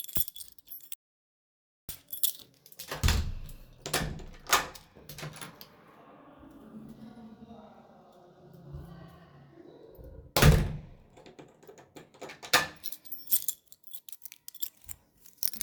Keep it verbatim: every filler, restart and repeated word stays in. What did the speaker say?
(no speech)